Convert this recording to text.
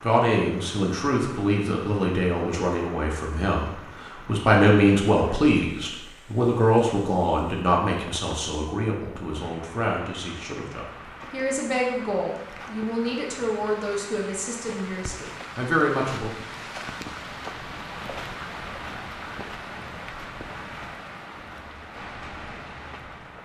John Ames, who in truth believed that Lily Dale was running away from him, was by no means well pleased, and when the girls were gone, did not make himself so agreeable to his old friend as he should have done. Here is a bag of gold. You will need it to reward those who have assisted in your escape. I very much will.